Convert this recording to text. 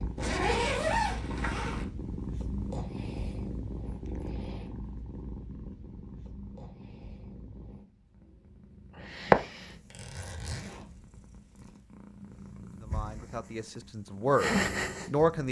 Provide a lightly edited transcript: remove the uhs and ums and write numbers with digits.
Without the assistance of words, nor can the